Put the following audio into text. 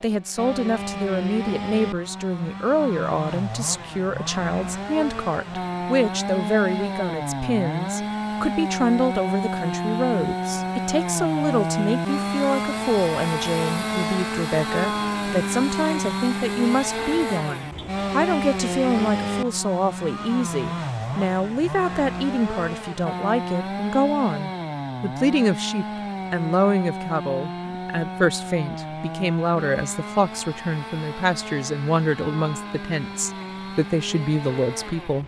They had sold enough to their immediate neighbors during the earlier autumn to secure a child's handcart, which, though very weak on its pins, could be trundled over the country roads. "It takes so little to make you feel like a fool, Emma Jane," rebuked Rebecca, "that sometimes I think that you must be one. I don't get to feeling like a fool so awfully easy. Now, leave out that eating part if you don't like it, and go on." The bleating of sheep and lowing of cattle, at first faint, became louder as the flocks returned from their pastures and wandered amongst the tents, that they should be the Lord's people.